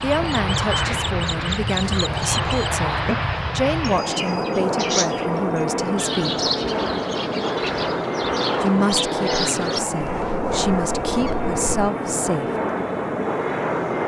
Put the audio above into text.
The young man touched his forehead and began to look for support zone. Jane watched him with bated breath when he rose to his feet. You must keep herself safe. She must keep herself safe.